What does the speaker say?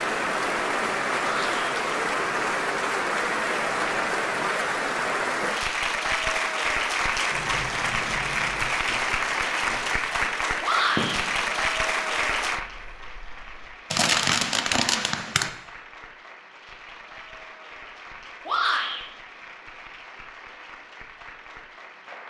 (no speech)